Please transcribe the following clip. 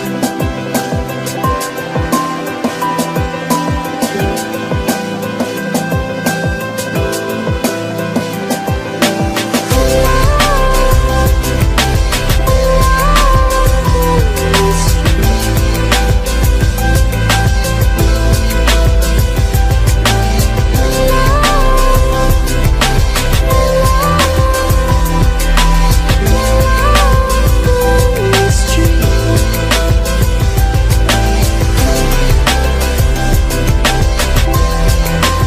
(no speech)